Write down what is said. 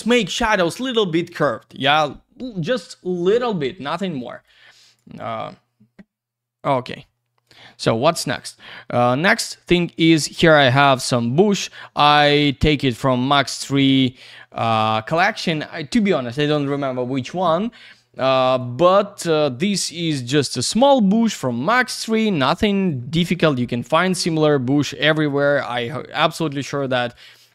make shadows a little bit curved. Yeah, just a little bit, nothing more. Okay. So what's next? Next thing is here I have some bush. I take it from Max 3 collection. To be honest, I don't remember which one. But this is just a small bush from Max 3, nothing difficult. You can find similar bush everywhere. I'm absolutely sure that